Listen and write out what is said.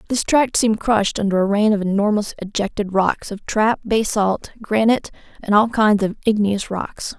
This tract seemed crushed under a rain of enormous ejected rocks of trap, basalt, granite, and all kinds of igneous rocks.